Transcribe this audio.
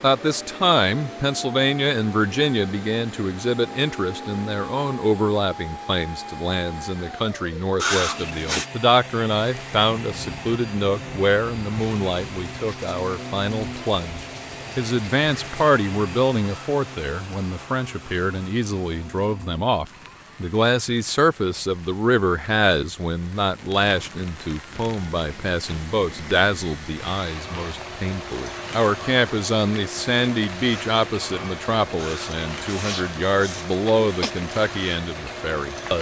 At this time, Pennsylvania and Virginia began to exhibit interest in their own overlapping claims to lands in the country northwest of the Oak. The doctor and I found a secluded nook where, in the moonlight, we took our final plunge. His advance party were building a fort there when the French appeared and easily drove them off. The glassy surface of the river has, when not lashed into foam by passing boats, dazzled the eyes most painfully. Our camp is on the sandy beach opposite Metropolis and 200 yards below the Kentucky end of the ferry.